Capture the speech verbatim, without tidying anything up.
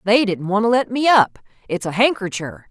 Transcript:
They didn't want to let me up. It's a handkercher.